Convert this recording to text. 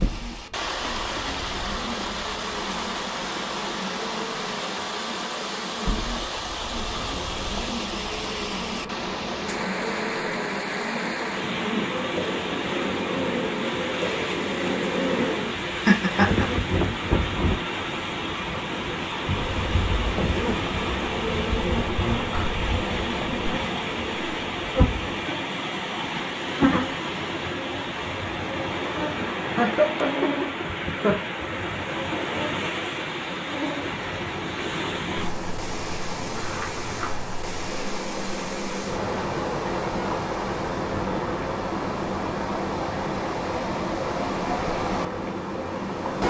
(no speech)